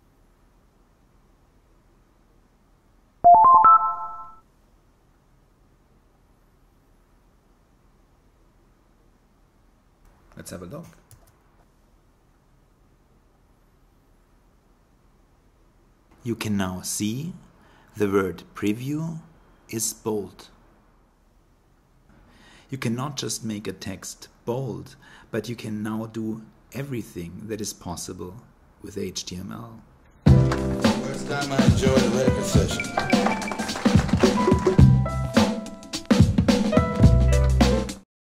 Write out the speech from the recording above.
Let's have a look. You can now see the word preview is bold. You cannot just make a text bold, but you can now do everything that is possible with HTML. First time I enjoyed a record session.